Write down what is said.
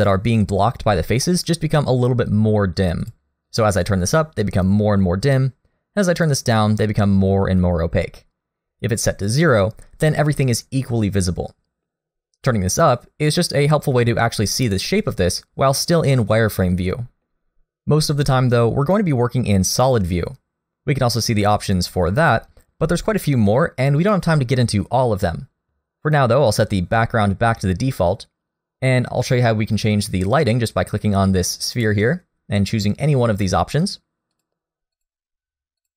that are being blocked by the faces just become a little bit more dim. So as I turn this up, they become more and more dim. As I turn this down, they become more and more opaque. If it's set to 0, then everything is equally visible. Turning this up is just a helpful way to actually see the shape of this while still in wireframe view. Most of the time though, we're going to be working in solid view. We can also see the options for that, but there's quite a few more and we don't have time to get into all of them. For now though, I'll set the background back to the default, and I'll show you how we can change the lighting just by clicking on this sphere here and choosing any one of these options.